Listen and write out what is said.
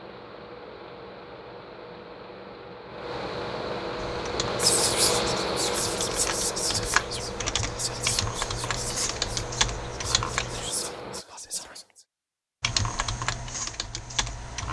(no speech)